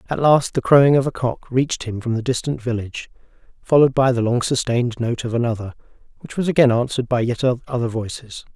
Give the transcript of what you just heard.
At last the crowing of a cock reached him from the distant village, followed by the long-sustained note of another, which was again answered by yet other voices.